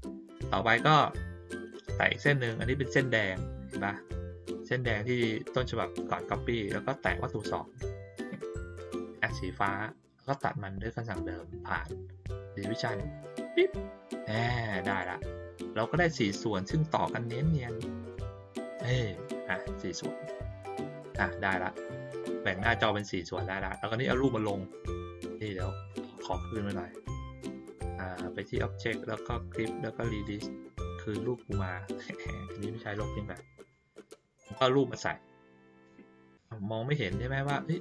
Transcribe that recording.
ต่อไปก็ใส่เส้นหนึ่งอันนี้เป็นเส้นแดงเห็นปะเส้นแดงที่ต้นฉบับก่อน copy แล้วก็แตะวัตถุ2สีฟ้าก็ตัดมันด้วยคำสั่งเดิมผ่าน division ปิ๊บได้ละเราก็ได้4ส่วนซึ่งต่อกันเนียน4ส่วนได้ละแบ่งหน้าจอเป็น4ส่วนได้ละแล้วก็นี่เอารูปมาลงนี่เดี๋ยวขอคืนมาหน่อยไปที่ object แล้วก็คลิปแล้วก็ release คืนรูปกูมาอันนี้ไม่ใช่ลบทิ้งไปก็รูปมาใส่มองไม่เห็นใช่ไหมว่า